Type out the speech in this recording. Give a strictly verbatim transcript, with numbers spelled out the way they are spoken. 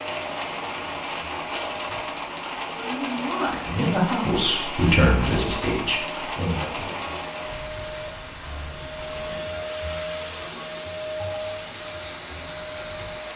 I'm in the house, returned Missus H.